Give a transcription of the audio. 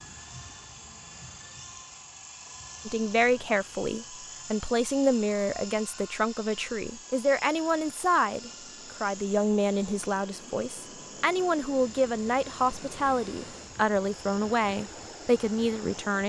Very carefully and placing the mirror against the trunk of a tree. "Is there anyone inside?" cried the young man in his loudest voice. "Anyone who will give a night hospitality?" Utterly thrown away, they could neither return